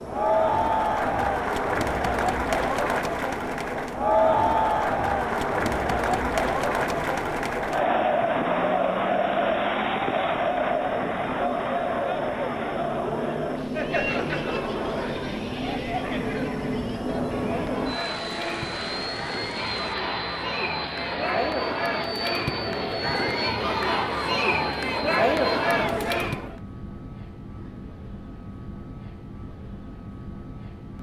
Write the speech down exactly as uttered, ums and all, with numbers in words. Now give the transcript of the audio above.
(no speech)